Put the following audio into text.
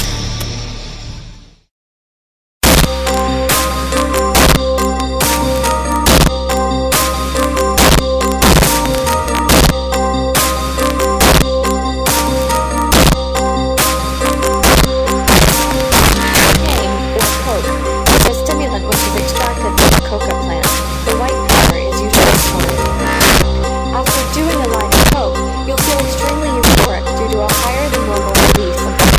(no speech)